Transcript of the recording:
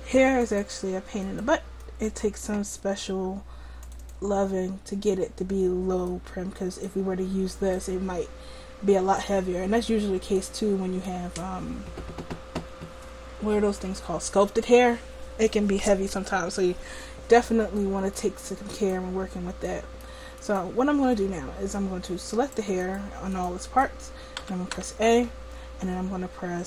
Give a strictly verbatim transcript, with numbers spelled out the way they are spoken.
Hair is actually a pain in the butt. It takes some special loving to get it to be low prim, because if we were to use this, it might be a lot heavier, and that's usually the case too when you have um what are those things called, sculpted hair. It can be heavy sometimes, so you definitely want to take some care when working with that. So what I'm going to do now is I'm going to select the hair on all its parts, and I'm going to press A, and then I'm going to press